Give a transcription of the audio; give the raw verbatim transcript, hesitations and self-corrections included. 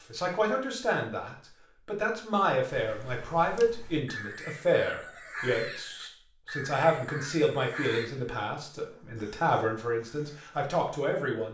I quite understand that. But that's my affair, my private, intimate affair. Yet, since I haven't concealed my feelings in the past, in the tavern, for instance, I've talked to everyone.